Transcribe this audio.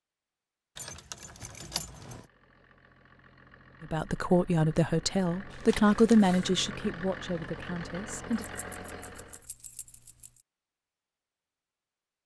About the courtyard of the hotel, the clerk or the manager should keep watch over the countess and